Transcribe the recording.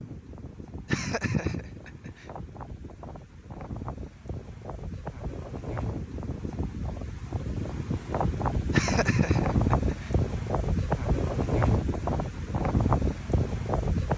(no speech)